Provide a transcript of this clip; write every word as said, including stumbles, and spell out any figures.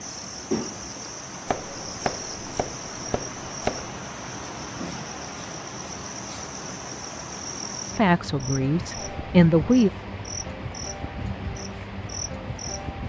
Axle grease in the wheel.